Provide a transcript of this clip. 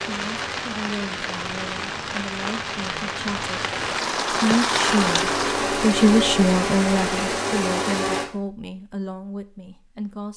Masked Valerian and the light painted chatted. I'm sure, though she was sure already, the Lord had called me along with me, and God